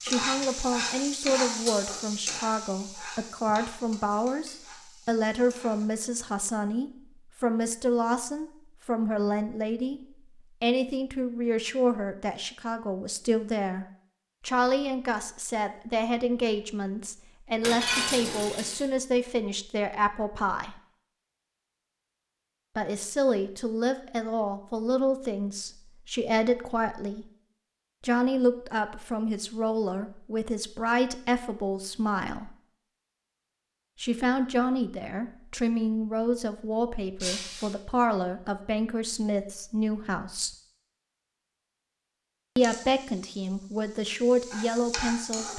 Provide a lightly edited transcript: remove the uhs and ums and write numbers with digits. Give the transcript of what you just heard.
She hung upon any sort of word from Chicago, a card from Bowers, a letter from Mrs. Hassani, from Mr. Lawson, from her landlady, anything to reassure her that Chicago was still there. Charlie and Gus said they had engagements and left the table as soon as they finished their apple pie. But it's silly to live at all for little things, she added quietly. Johnny looked up from his roller with his bright, affable smile. She found Johnny there, trimming rows of wallpaper for the parlor of Banker Smith's new house. Thea beckoned him with the short yellow pencil